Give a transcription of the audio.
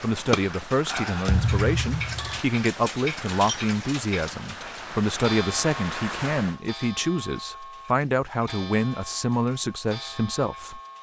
From the study of the first, he can learn inspiration. He can get uplift and lofty enthusiasm. From the study of the second, he can, if he chooses, find out how to win a similar success himself.